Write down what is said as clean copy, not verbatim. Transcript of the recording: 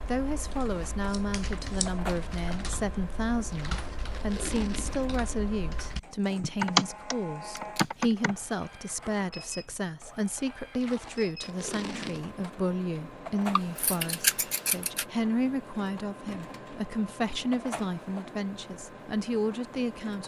Though his followers now amounted to the number of near 7,000 and seemed still resolute to maintain his cause, he himself despaired of success and secretly withdrew to the sanctuary of Beaulieu in the New Forest. Henry required of him a confession of his life and adventures, and he ordered the account